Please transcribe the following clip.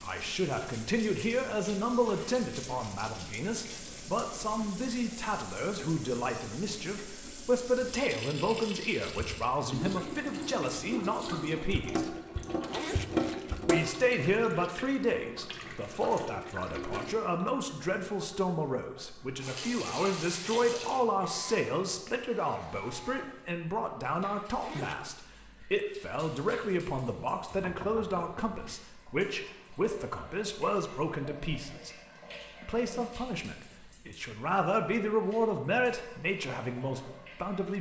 I should have continued here as an humble attendant upon Madame Venus, but some busy tattlers who delight in mischief whispered a tale in Vulcan's ear which roused in him a fit of jealousy not to be appeased. We stayed here but 3 days. The 4th after our departure a most dreadful storm arose, which in a few hours destroyed all our sails, splintered our bowsprit, and brought down our topmast. It fell directly upon the box that enclosed our compass, which, with the compass, was broken to pieces. Place of punishment. It should rather be the reward of merit, nature having most bountifully